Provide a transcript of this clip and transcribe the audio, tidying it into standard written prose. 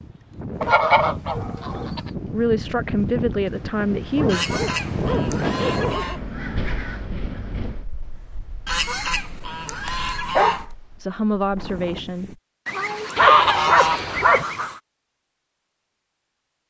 really struck him vividly at the time that he was it's a hum of observation.